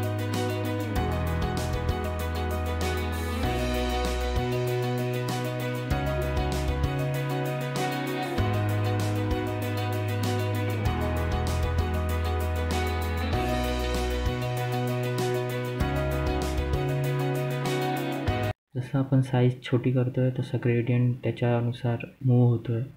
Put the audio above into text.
जसं आपण साईज छोटी करतोय तसं ग्रेडियंट त्याच्यानुसार मूव्ह होतोय.